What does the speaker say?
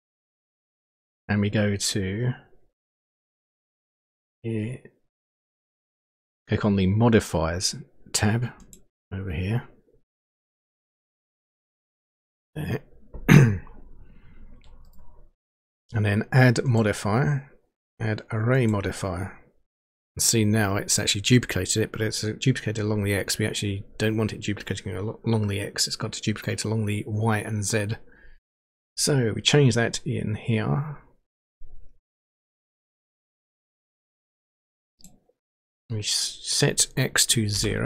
and we go to here, click on the modifiers tab over here. There. And then add modifier, add array modifier. And see now it's actually duplicated it, but it's duplicated along the X. We actually don't want it duplicating along the X. It's got to duplicate along the Y and Z. So we change that in here. We set X to 0.